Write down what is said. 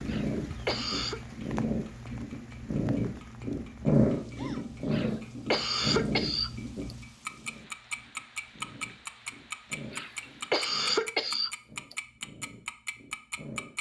(no speech)